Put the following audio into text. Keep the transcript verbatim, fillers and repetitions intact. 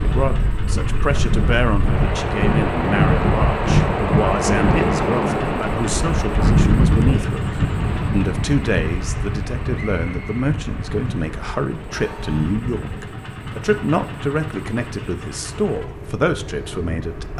Well, such pressure to bear on her that she gave in and married Larch, who was and is wealthy, but whose social position was beneath her. At the end of two days, the detective learned that the merchant is going to make a hurried trip to New York. A trip not directly connected with his store, for those trips were made at